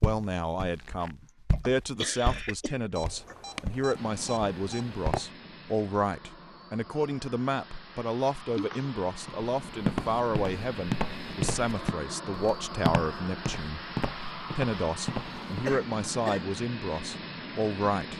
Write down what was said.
Well now I had come. There to the south was Tenedos, and here at my side was Imbros. All right, and according to the map, but aloft over Imbros, aloft in a faraway heaven, was Samothrace, the watchtower of Neptune. Tenedos, and here at my side was Imbros. All right,